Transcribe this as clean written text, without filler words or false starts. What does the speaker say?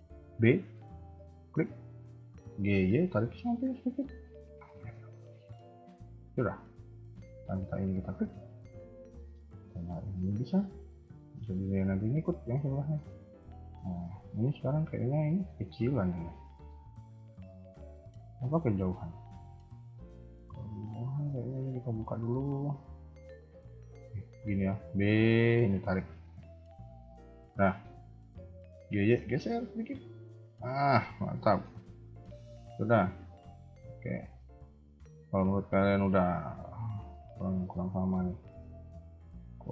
B, klik GY, tarik sampai sedikit. Sudah. Tanpa ini kita klik. Nah, ini bisa dilihat nanti ikut yang sebelahnya. Nah, ini sekarang kayaknya ini kecilan ini. Apa kejauhan? Kejauhan kayaknya ini kita buka dulu. Gini ya, B ini tarik. Nah, GY geser sedikit. Mantap. Sudah. Oke. Kalau menurut kalian udah kurang sama nih.